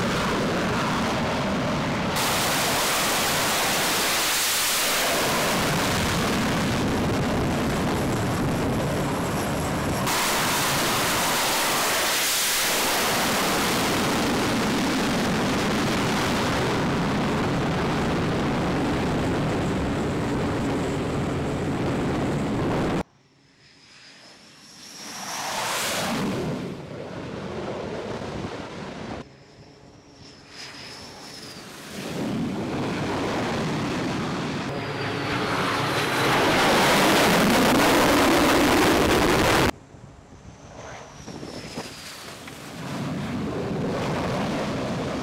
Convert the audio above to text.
(no speech)